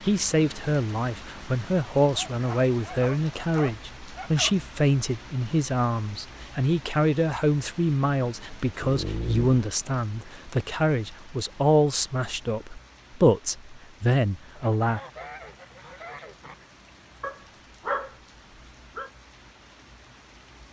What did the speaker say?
He saved her life when her horse ran away with her in the carriage, when she fainted in his arms, and he carried her home 3 miles because, you understand, the carriage was all smashed up. But then, alas,